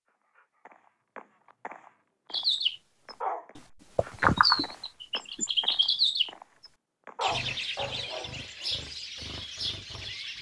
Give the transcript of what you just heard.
(no speech)